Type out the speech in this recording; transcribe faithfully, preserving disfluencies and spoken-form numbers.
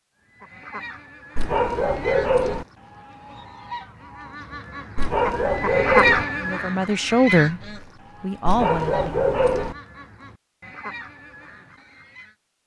Over Mother's shoulder. We all want to be.